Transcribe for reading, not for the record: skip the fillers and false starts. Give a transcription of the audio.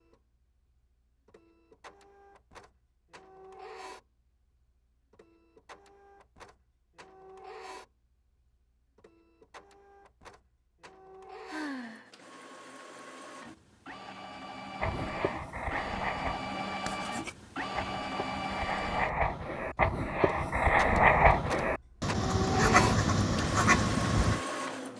(no speech)